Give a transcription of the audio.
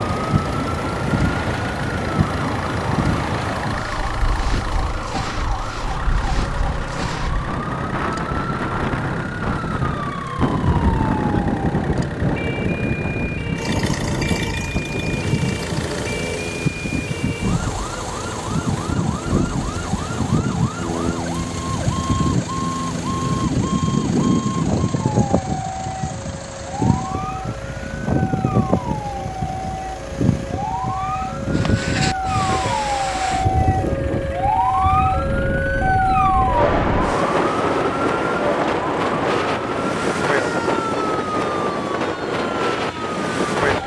(no speech)